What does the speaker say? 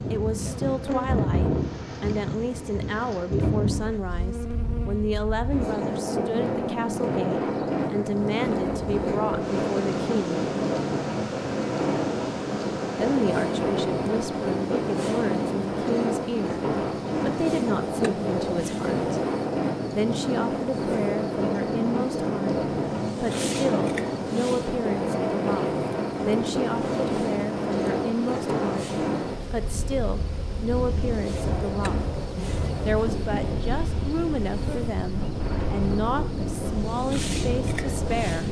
It was still twilight, and at least an hour before sunrise, when the 11 brothers stood at the castle gate and demanded to be brought before the king. Then the archbishop whispered wicked words in the king's ear, but they did not sink into his heart. Then she offered a prayer from her inmost heart, but still no appearance of the love. Then she offered a prayer from her inmost heart, but still no appearance of the love. There was but just room enough for them, and not the smallest space to spare.